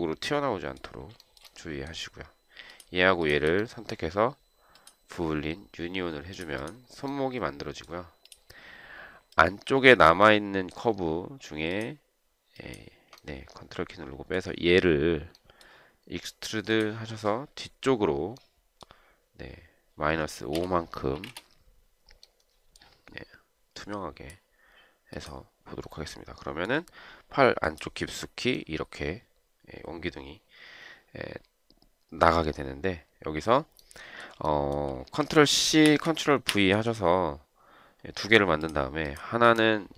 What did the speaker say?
밖으로 튀어나오지 않도록 주의하시고요. 얘하고 얘를 선택해서 부을린 유니온을 해주면 손목이 만들어지고요. 안쪽에 남아있는 커브 중에 컨트롤 키 누르고 빼서 얘를 익스트루드 하셔서 뒤쪽으로 마이너스 5만큼 투명하게 해서 보도록 하겠습니다. 그러면은 팔 안쪽 깊숙이 이렇게 원기둥이 나가게 되는데, 여기서 컨트롤 C, 컨트롤 V 하셔서 두 개를 만든 다음에 하나는